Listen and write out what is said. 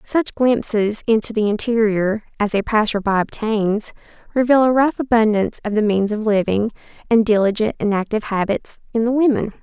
Such glimpses into the interior as a passerby obtains reveal a rough abundance of the means of living and diligent and active habits in the women.